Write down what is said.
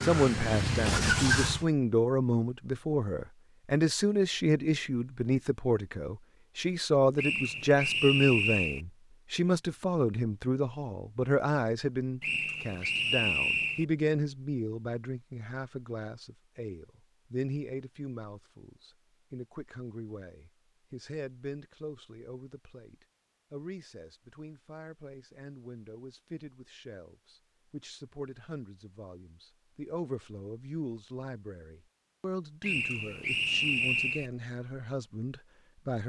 Someone passed out through the swing door a moment before her, and as soon as she had issued beneath the portico, she saw that it was Jasper Milvain. She must have followed him through the hall, but her eyes had been cast down. He began his meal by drinking half a glass of ale. Then he ate a few mouthfuls, in a quick, hungry way, his head bent closely over the plate. A recess between fireplace and window was fitted with shelves, which supported hundreds of volumes, the overflow of Yule's library. The world due to her if she once again had her husband by her